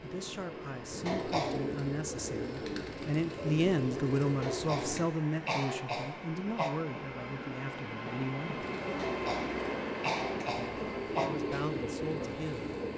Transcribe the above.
This sharp eye soon proved to be unnecessary, and in the end, the widow Morozov seldom met Grushenka and did not worry about looking after her in any way. It was bound and sold to him.